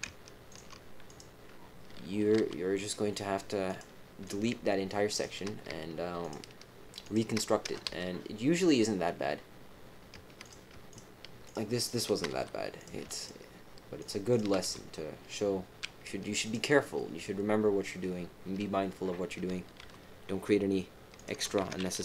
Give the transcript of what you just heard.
you're just going to have to delete that entire section and reconstruct it, and it usually isn't that bad. Like this wasn't that bad. But it's a good lesson to show. You should be careful. You should remember what you're doing and be mindful of what you're doing. Don't create any extra unnecessary